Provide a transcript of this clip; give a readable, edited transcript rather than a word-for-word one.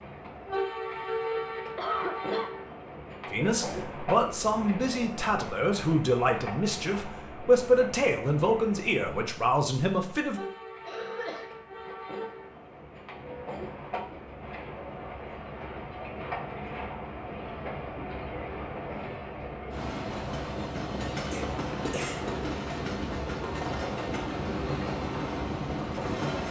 Venus, but some busy tattlers who delight in mischief whispered a tale in Vulcan's ear which roused in him a fit of...